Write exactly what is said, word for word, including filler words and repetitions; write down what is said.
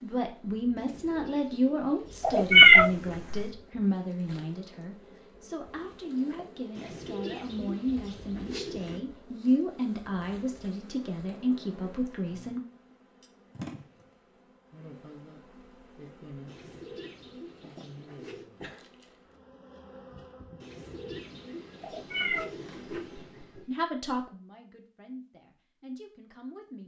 But we must not let your own studies be neglected, her mother reminded her. So after you have given Estrella a morning lesson each day, you and I will study together and keep up with Grace and... and have a talk with my good friends there, and you can come with me